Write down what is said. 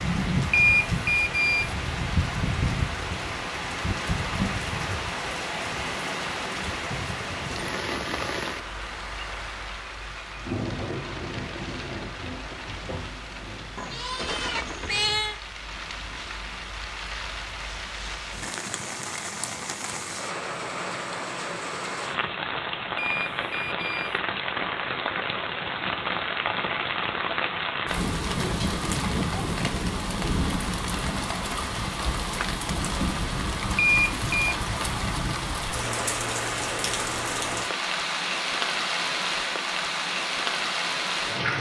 (no speech)